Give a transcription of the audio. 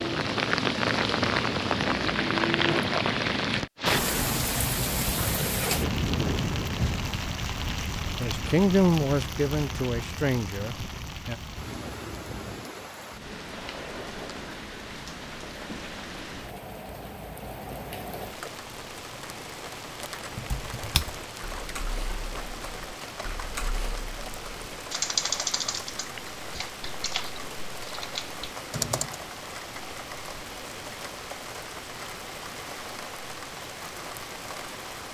His kingdom was given to a stranger. Yeah.